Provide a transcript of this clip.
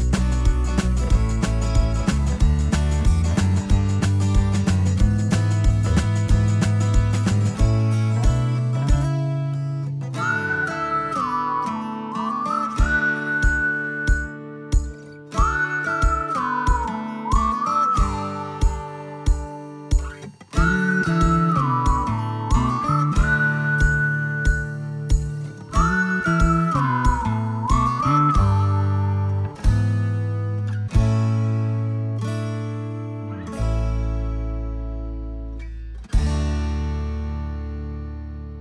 (no speech)